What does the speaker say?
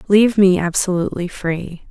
Leave me absolutely free.